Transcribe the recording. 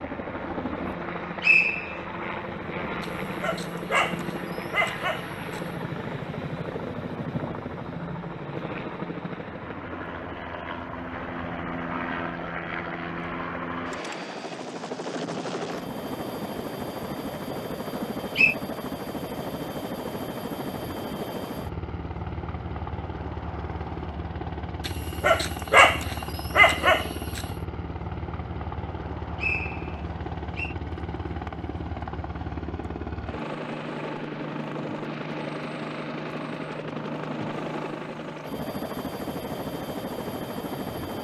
(no speech)